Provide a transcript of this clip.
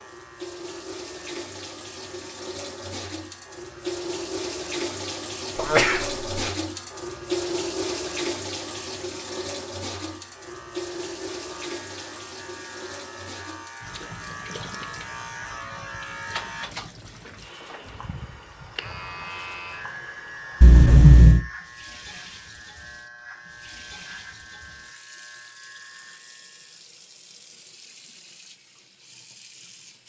(no speech)